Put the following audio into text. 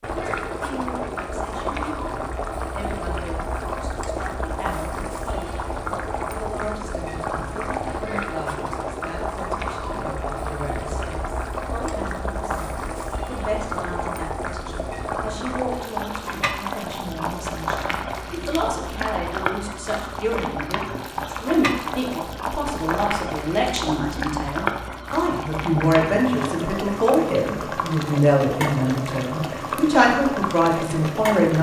The loss of Calais belongs to such fury and grimly think what possible loss of the election might entail. I hope you more adventurous and little for him, Mrs. Nellie in Manitoba, which I hope will drive his inquiry